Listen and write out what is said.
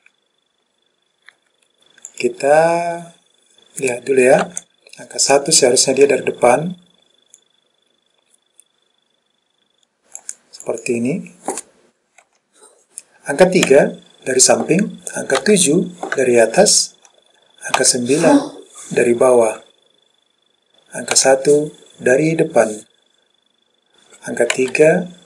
Kita lihat dulu ya. Angka 1 seharusnya dia dari depan. Seperti ini. Angka 3 dari samping. Angka 7 dari atas. Angka 9 dari bawah. Angka 1 dari depan. Angka 3